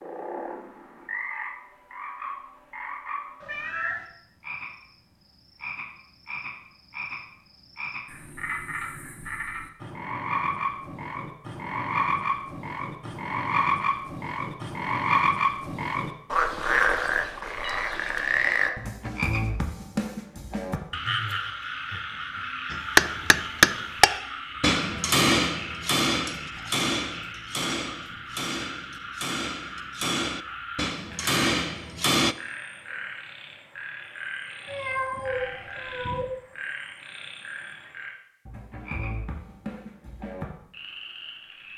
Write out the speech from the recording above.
(no speech)